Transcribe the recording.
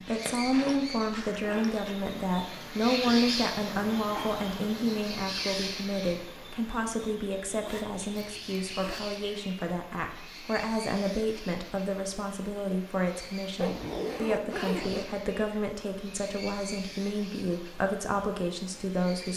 It solemnly informs the German government that no warning that an unlawful and inhumane act will be committed can possibly be accepted as an excuse or palliation for that act, or as an abatement of the responsibility for its commission. Throughout the country, had the government taken such a wise and humane view of its obligations to those who